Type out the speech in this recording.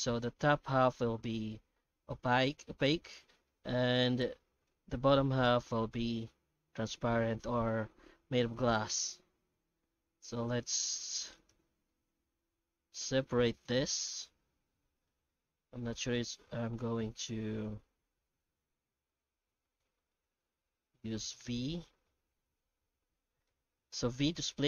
So the top half will be opaque, and the bottom half will be transparent or made of glass. So let's separate this. I'm not sure I'm going to use V. So V to split.